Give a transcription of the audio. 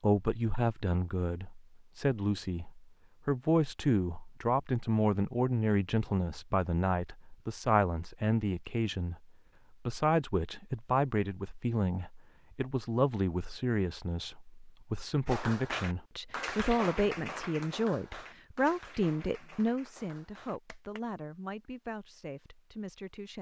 "Oh, but you have done good," said Lucy. Her voice, too, dropped into more than ordinary gentleness by the night, the silence, and the occasion. Besides which, it vibrated with feeling. It was lovely with seriousness, with simple conviction. With all abatements he enjoyed, Ralph deemed it no sin to hope the latter might be vouchsafed to Mr. Touchett.